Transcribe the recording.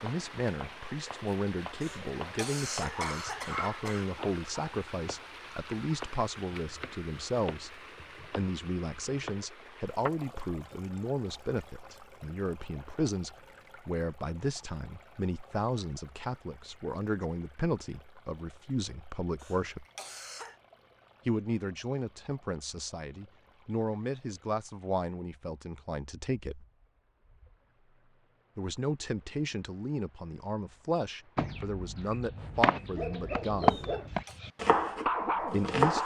In this manner, priests were rendered capable of giving the sacraments and offering the holy sacrifice at the least possible risk to themselves, and these relaxations had already proved of enormous benefit in European prisons, where by this time many thousands of Catholics were undergoing the penalty of refusing public worship. He would neither join a temperance society nor omit his glass of wine when he felt inclined to take it. There was no temptation to lean upon the arm of flesh, for there was none that fought for them but God. In East